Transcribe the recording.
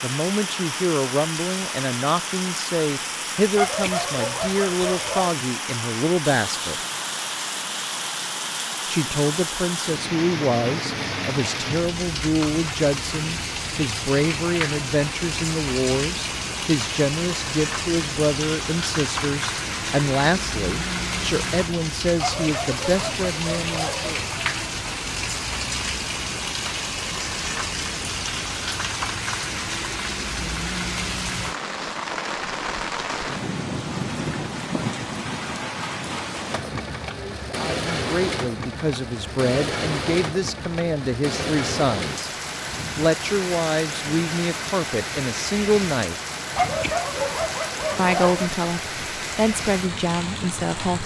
The moment you hear a rumbling and a knocking, say, "Hither comes my dear little Froggy in her little basket." She told the princess who he was, of his terrible duel with Judson, his bravery and adventures in the wars, his generous gift to his brother and sisters, and lastly, Sir Edwin says he is the best read man in the world. Greatly because of his bread, and gave this command to his 3 sons: "Let your wives weave me a carpet in a single night." By Golden Colour. Then spread with jam instead of hot